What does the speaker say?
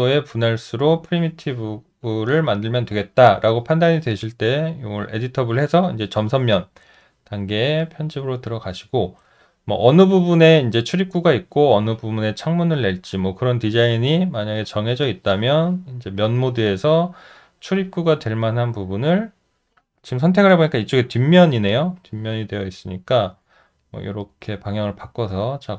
의 분할수로 프리미티브를 만들면 되겠다라고 판단이 되실 때 이걸 에디터블 해서 이제 점선면 단계의 편집으로 들어가시고 뭐 어느 부분에 이제 출입구가 있고 어느 부분에 창문을 낼지 뭐 그런 디자인이 만약에 정해져 있다면 이제 면 모드에서 출입구가 될 만한 부분을 지금 선택을 해보니까 이쪽에 뒷면이네요. 뒷면이 되어 있으니까 뭐 이렇게 방향을 바꿔서